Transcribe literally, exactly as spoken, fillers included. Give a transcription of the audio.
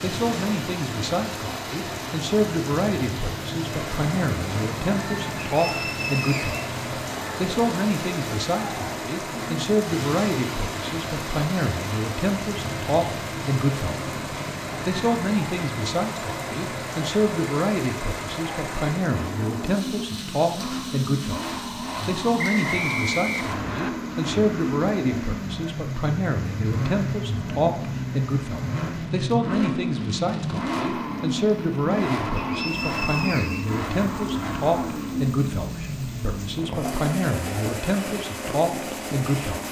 They sold many things besides coffee and served a variety of purposes, but primarily they were temples, talk, and good talk. They sold many things besides coffee and served a variety of purposes, but primarily they were temples, talk, and good talk. They sold many things besides coffee and served a variety of purposes, but primarily they were temples, talk, and good talk. They sold many things besides coffee and served a variety of purposes, but primarily they were temples, talk, and good talk. They sold many things besides coffee and served a variety of purposes, but primarily they were temples, talk, and good fellowship. Purposes, but primarily they were temples, talk, and good talk.